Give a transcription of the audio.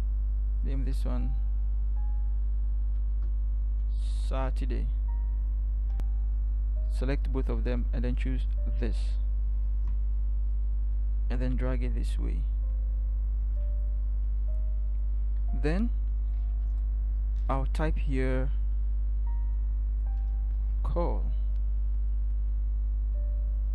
name this one Saturday. Select both of them and then choose this and then drag it this way. Then I'll type here call.